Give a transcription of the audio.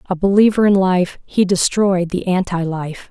A believer in life, he destroyed the anti-life.